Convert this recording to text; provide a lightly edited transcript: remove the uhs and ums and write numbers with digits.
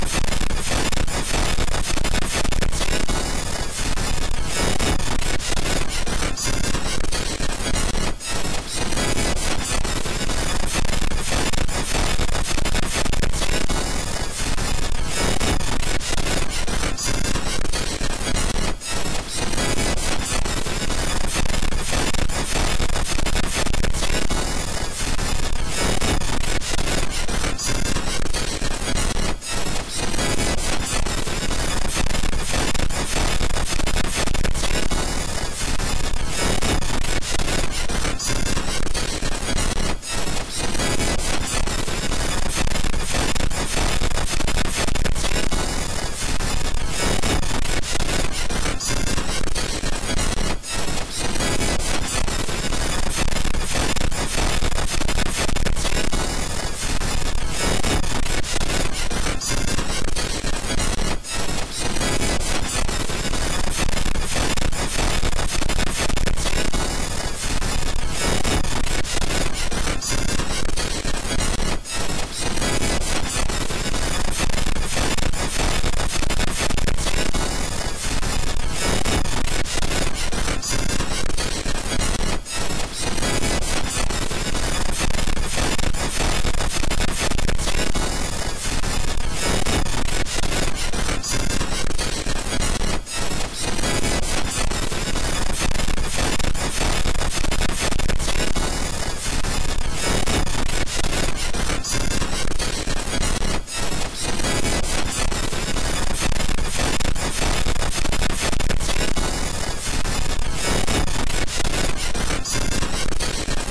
(no speech)